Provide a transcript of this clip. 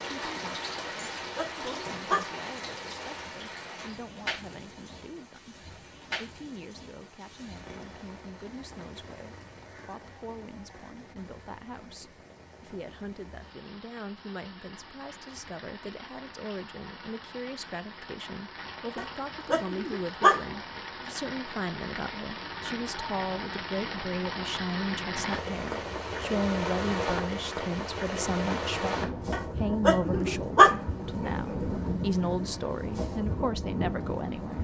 Of course I'm going to die, but respectfully, and don't want to have anything to do with them. 18 years ago, Captain Anthony came from goodness knows where, fought the 4 Winds Corn, and built that house. If he had hunted that feeling down, he might have been surprised to discover that it had its origin in a curious gratification over the thought that the woman who lived within had a certain refinement about her. She was tall, with a great braid of shining chestnut hair, showing a ruddy burnished tint where the sunlight struck, hanging over her shoulder to bow. He's an old story, and of course they never go anywhere.